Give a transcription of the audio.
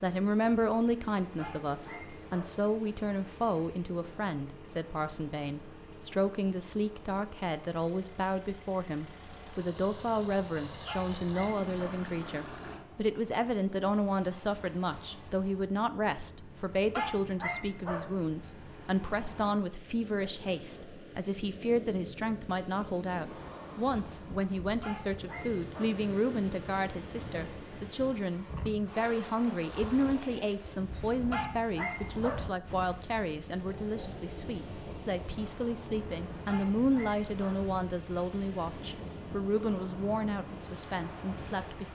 Let him remember only kindness of us, and so we turn a foe into a friend," said Parson Bain, stroking the sleek dark head that always bowed before him with a docile reverence shown to no other living creature. But it was evident that Onawandah suffered much, though he would not rest, forbade the children to speak of his wounds, and pressed on with feverish haste, as if he feared that his strength might not hold out. Once, when he went in search of food, leaving Reuben to guard his sister, the children, being very hungry, ignorantly ate some poisonous berries which looked like wild cherries and were deliciously sweet, lay peacefully sleeping, and the moon lighted Onawandah's lonely watch, for Reuben was worn out with suspense and slept beside